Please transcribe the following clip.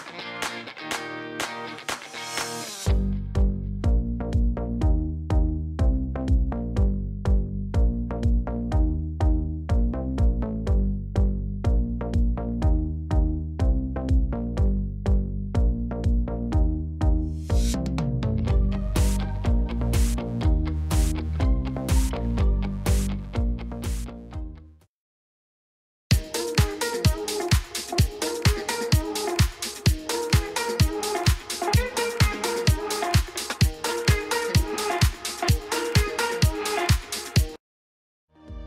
(no speech)